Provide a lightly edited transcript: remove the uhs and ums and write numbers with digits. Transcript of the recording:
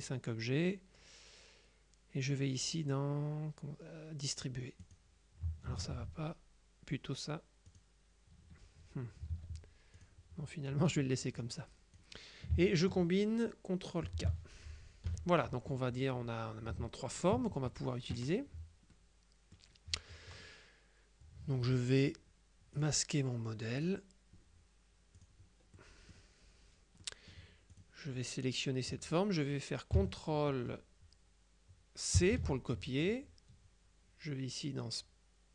5 objets. Et je vais ici dans distribuer. Alors ça va pas, plutôt ça. Non, finalement je vais le laisser comme ça. Et je combine CTRL-K. Voilà, donc on va dire on a maintenant 3 formes qu'on va pouvoir utiliser. Donc je vais masquer mon modèle. Je vais sélectionner cette forme, je vais faire CTRL-C pour le copier. Je vais ici dans